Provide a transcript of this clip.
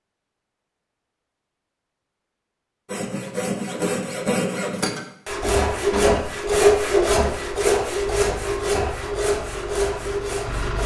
(no speech)